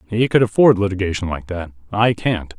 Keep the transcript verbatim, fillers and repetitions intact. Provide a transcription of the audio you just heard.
He could afford litigation like that. I can't.